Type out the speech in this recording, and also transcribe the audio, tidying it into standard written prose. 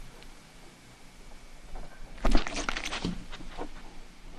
(no speech)